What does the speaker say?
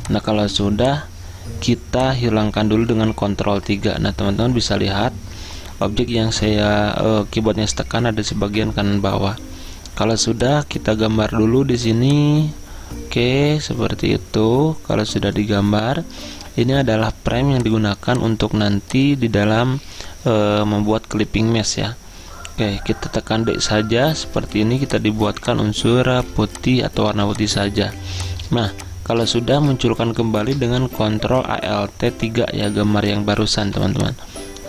Nah, kalau sudah, kita hilangkan dulu dengan Ctrl 3. Nah, teman-teman bisa lihat objek yang saya keyboardnya tekan ada di sebagian kanan bawah. Kalau sudah, kita gambar dulu di sini. Oke, seperti itu. Kalau sudah digambar, ini adalah frame yang digunakan untuk nanti di dalam membuat clipping mesh ya. Oke, kita tekan D saja. Seperti ini kita dibuatkan unsur putih atau warna putih saja. Nah, kalau sudah, munculkan kembali dengan Ctrl Alt 3 ya gambar yang barusan teman-teman.